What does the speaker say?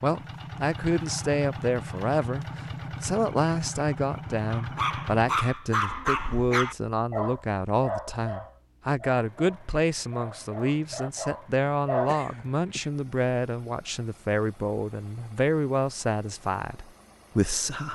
Well, I couldn't stay up there forever, so at last I got down, but I kept in the thick woods and on the lookout all the time. I got a good place amongst the leaves and sat there on a log, munching the bread and watching the ferry boat, and very well satisfied. With